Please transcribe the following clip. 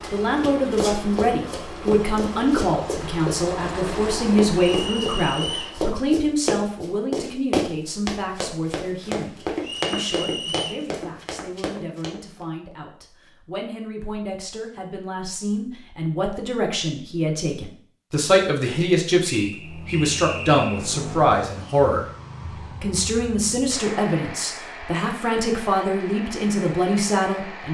The landlord of the Rough and Ready, who had come uncalled to the council after forcing his way through the crowd, proclaimed himself willing to communicate some facts worth their hearing. In short, the very facts they were endeavoring to find out: when Henry Poindexter had been last seen, and what the direction he had taken. The sight of the hideous gypsy, he was struck dumb with surprise and horror. Construing the sinister evidence, the half-frantic father leaped into the bloody saddle and